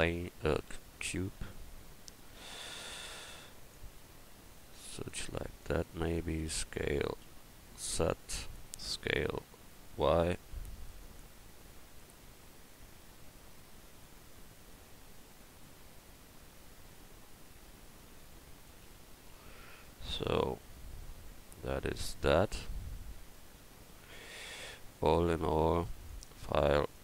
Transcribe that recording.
a cube. Such like that, maybe scale Z, scale Y. So that is that. All in all, file